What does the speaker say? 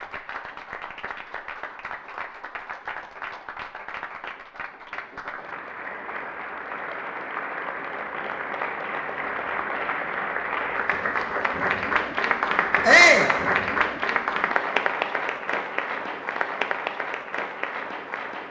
Hey,